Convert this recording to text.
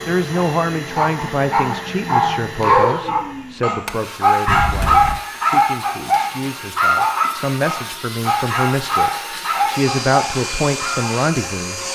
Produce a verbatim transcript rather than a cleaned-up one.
There is no harm in trying to buy things cheap, Monsieur Porthos, said the procurator's wife, seeking to excuse herself. Some message for me from her mistress. She is about to appoint some rendezvous